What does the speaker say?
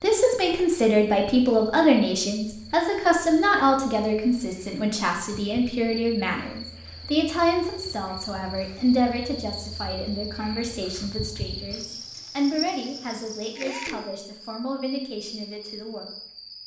This has been considered by people of other nations as a custom not altogether consistent with chastity and purity of manners. The Italians themselves, however, endeavor to justify it in their conversations with strangers, and Baretti has of late years published a formal vindication of it to the world.